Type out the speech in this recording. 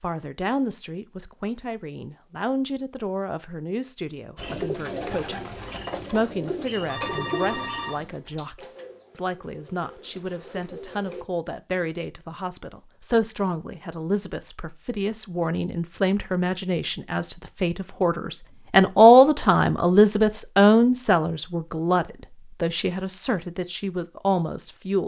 Farther down the street was quaint Irene, lounging at the door of her new studio, a converted coach house, smoking a cigarette and dressed like a jockey. As likely as not she would have sent a ton of coal that very day to the hospital, so strongly had Elizabeth's perfidious warning inflamed her imagination as to the fate of hoarders. And all the time Elizabeth's own cellars were glutted, though she had asserted that she was almost full.